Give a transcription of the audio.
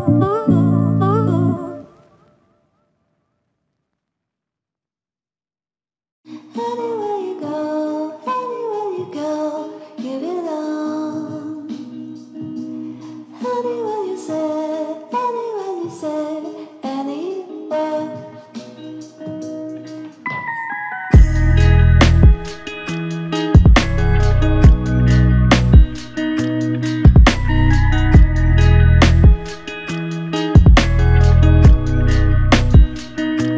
(no speech)